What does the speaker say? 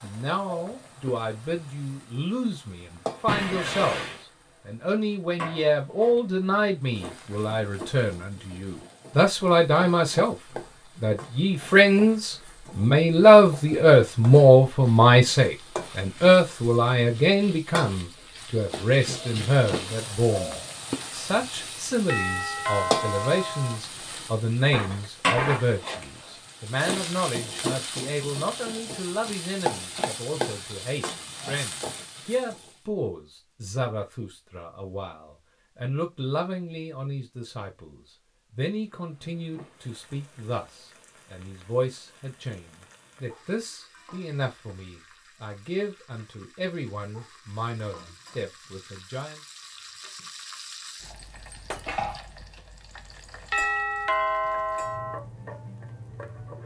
Now do I bid you lose me and find yourselves, and only when ye have all denied me will I return unto you. Thus will I die myself, that ye friends may love the earth more for my sake, and earth will I again become, to have rest in her that bore me. Such similes of elevations are the names of the virtues. The man of knowledge must be able not only to love his enemies, but also to hate his friends. Here paused Zarathustra a while, and looked lovingly on his disciples. Then he continued to speak thus, and his voice had changed. Let this be enough for me. I give unto everyone mine own. Step with the giant.